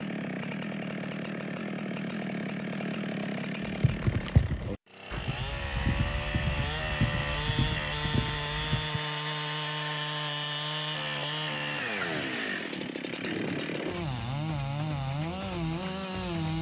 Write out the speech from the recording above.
(no speech)